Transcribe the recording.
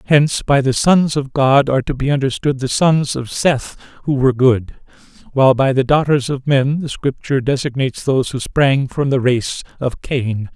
Hence, by the sons of God are to be understood the sons of Seth, who were good, while by the daughters of men the Scripture designates those who sprang from the race of Cain.